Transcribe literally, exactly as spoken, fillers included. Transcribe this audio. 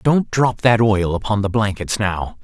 Don't drop that oil upon the blankets now.